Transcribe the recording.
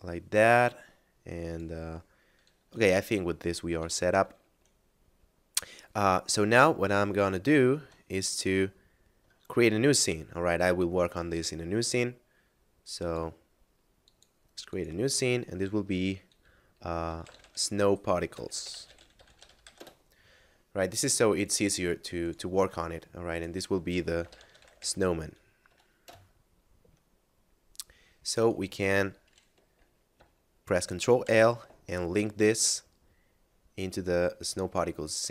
like that. And okay, I think with this we are set up. So now what I'm gonna do is to create a new scene. All right, I will work on this in a new scene. So let's create a new scene, and this will be snow particles. Right, this is so it's easier to work on it. All right, and this will be the snowman. So we can press Ctrl L and link this into the snow particles